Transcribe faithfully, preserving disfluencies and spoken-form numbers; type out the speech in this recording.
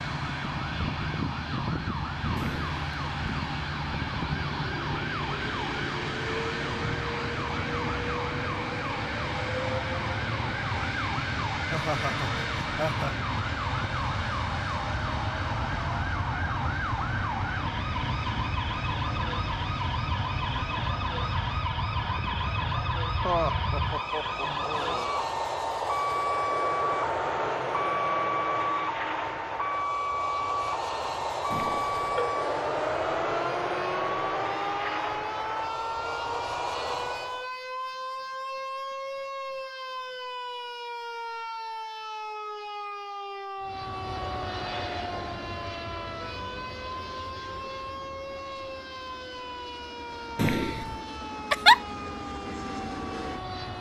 (no speech)